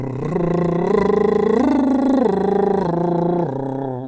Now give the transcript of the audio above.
(no speech)